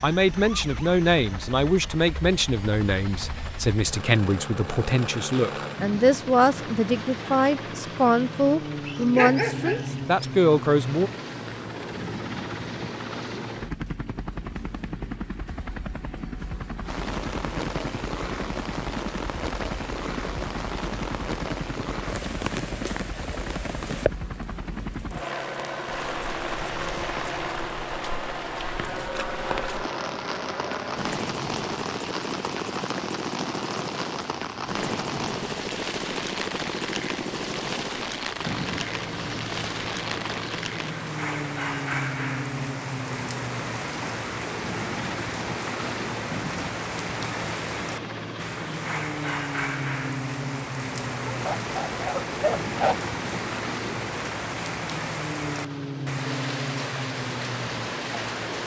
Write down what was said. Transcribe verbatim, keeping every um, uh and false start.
"I made mention of no names, and I wish to make mention of no names," said Mister Kenwigs, with a portentous look. "And this was the dignified, scornful remonstrance?" "That girl grows more..."